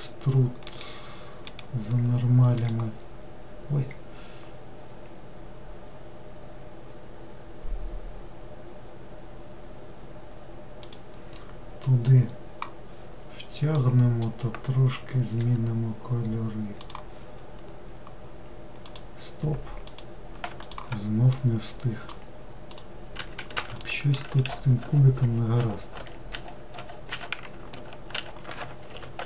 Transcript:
Труд занормали мы. Ой. Туди втягнемо та трошки змінимо кольори. Стоп. Знов не встиг. Щось тут з цим кубиком не гаразд.